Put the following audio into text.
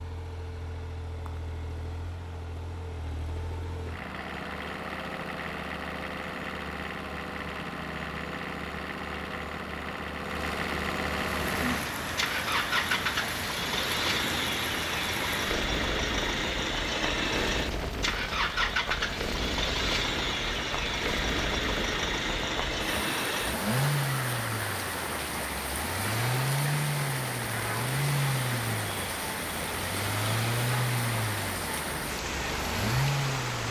(no speech)